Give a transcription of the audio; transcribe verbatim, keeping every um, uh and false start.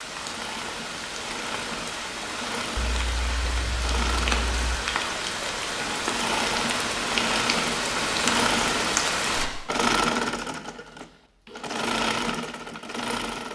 (no speech)